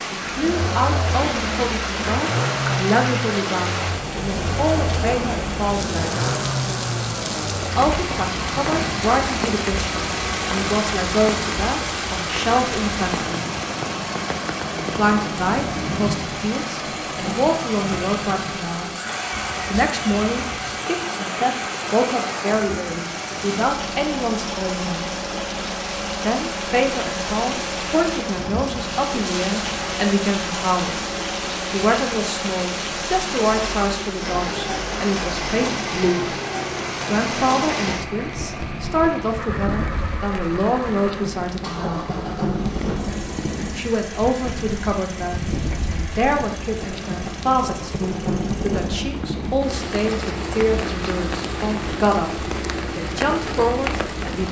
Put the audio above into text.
politiker lange met onreine valstrijden. Altijd was Thomas writing to the bishop, and it was like going to bed on a shelf in the pantry. Inclined to night, he crossed the fields and walked along the road by the canal. The next morning, Kit and Kat woke up very early, without anyone's calling them. Then Peter and Paul pointed their noses up in the air and began to howl. The wagon was small, just the right size for the dogs, and it was painted blue. Grandfather and the twins started off together down the long road beside the canal. She went over to the cupboard bed, and there were Kit and Kat fast asleep, with their cheeks all stained with tears and blood. Paul got up. They jumped forward and